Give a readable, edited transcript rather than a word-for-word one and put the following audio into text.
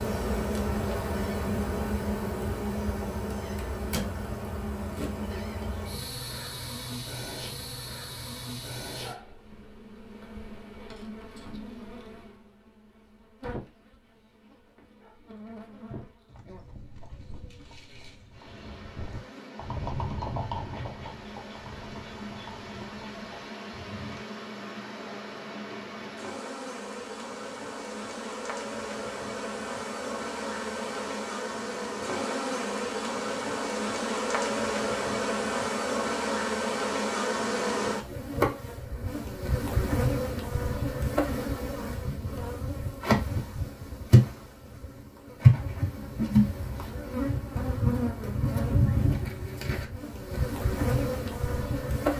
(no speech)